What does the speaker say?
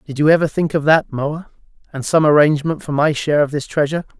Did you ever think of that, Moa? And some arrangement for my share of this treasure?